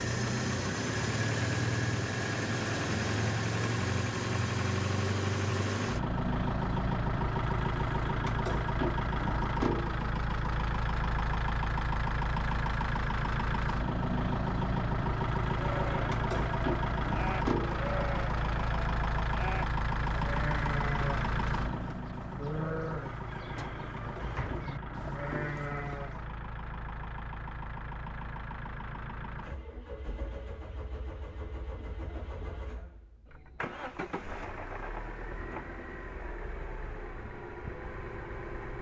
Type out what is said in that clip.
(no speech)